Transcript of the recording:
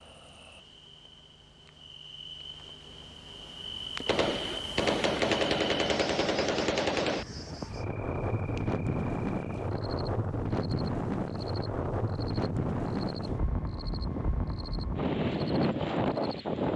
(no speech)